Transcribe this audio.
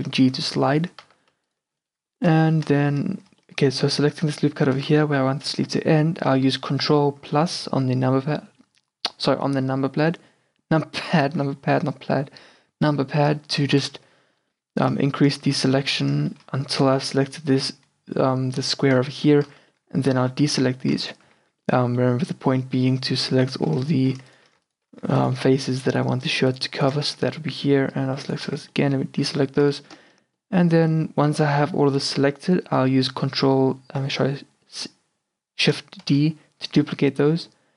G to slide. And then, okay, so selecting this loop cut over here where I want this leaf to end, I'll use Control plus on the number pad. Sorry, on the number pad to just increase the selection until I've selected this square over here, and then I'll deselect these. Remember the point being to select all the faces that I want the shirt to cover, so that will be here, and I'll select those again and deselect those. And then once I have all of this selected, I'll use Shift D to duplicate those.